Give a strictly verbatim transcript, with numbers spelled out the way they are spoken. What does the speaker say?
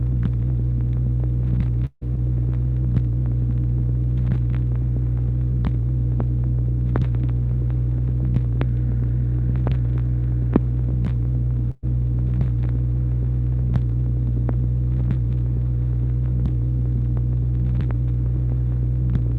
(no speech)